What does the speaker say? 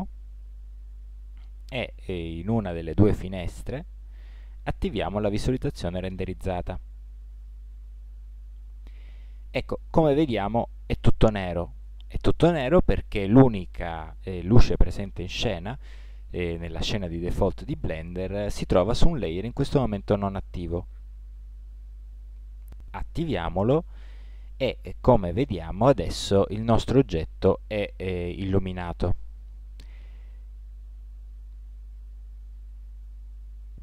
e in una delle due finestre attiviamo la visualizzazione renderizzata. Ecco, come vediamo è tutto nero. È tutto nero perché l'unica luce presente in scena, nella scena di default di Blender, si trova su un layer in questo momento non attivo. Attiviamolo e come vediamo adesso il nostro oggetto è illuminato.